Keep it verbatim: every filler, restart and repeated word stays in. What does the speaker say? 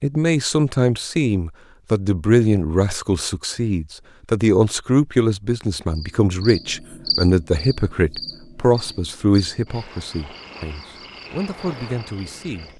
It may sometimes seem that the brilliant rascal succeeds, that the unscrupulous businessman becomes rich, and that the hypocrite prospers through his hypocrisy. When the flood began to recede,